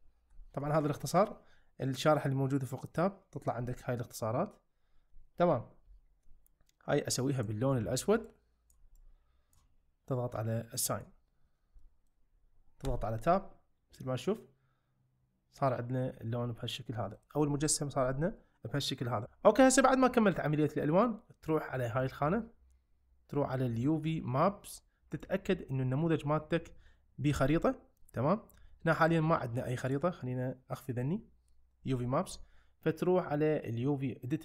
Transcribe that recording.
طبعا هذا الاختصار، الشارح اللي موجودة فوق التاب تطلع عندك هاي الاختصارات. تمام، هاي اسويها باللون الاسود، تضغط على الساين، تضغط على تاب، مثل ما تشوف صار عندنا اللون بهالشكل هذا، او المجسم صار عندنا بهالشكل هذا. اوكي، هسه بعد ما كملت عملية الالوان تروح على هاي الخانة، تروح على اليوفي مابس، تتأكد انه النموذج مالتك بخريطة. تمام، هنا حاليا ما عندنا اي خريطة، خلينا اخفي ذني يوفي مابس، فتروح على اليوفي اديت